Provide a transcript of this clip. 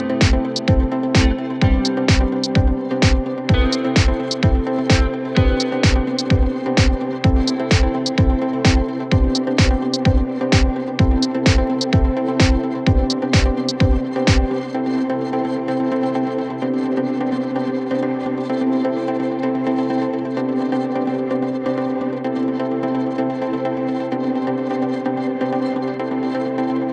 (no speech)